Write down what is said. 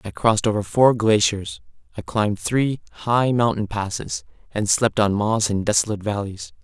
I crossed over 4 glaciers. I climbed 3 high mountain passes and slept on moss in desolate valleys.